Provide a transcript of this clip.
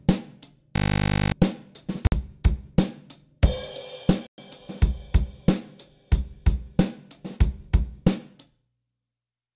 (no speech)